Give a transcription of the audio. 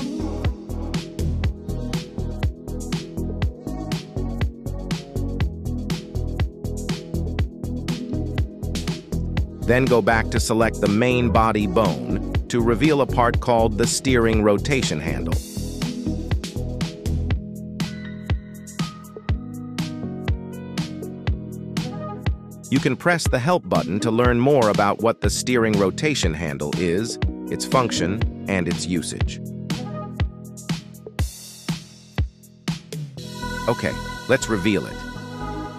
Then go back to select the main body bone to reveal a part called the steering rotation handle. You can press the Help button to learn more about what the steering rotation handle is, its function, and its usage. Okay, let's reveal it.